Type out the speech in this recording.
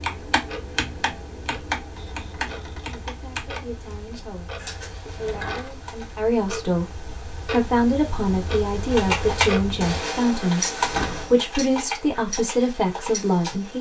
The fact that the Italian poets, Leonardo and Ariosto, have founded upon it the idea of the two enchanted fountains, which produced the opposite effects of love and